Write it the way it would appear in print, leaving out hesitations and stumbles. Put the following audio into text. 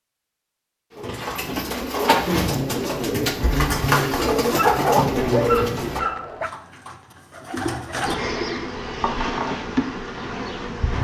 (no speech)